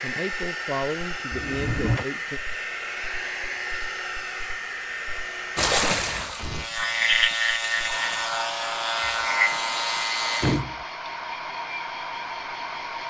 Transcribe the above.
From April following to the end of 18...